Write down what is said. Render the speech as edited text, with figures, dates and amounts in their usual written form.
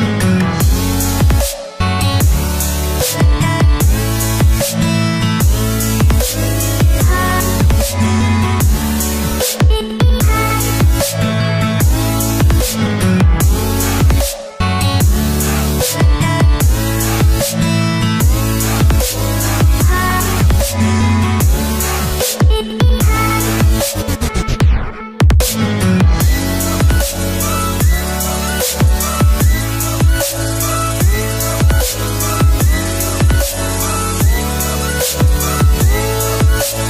(no speech)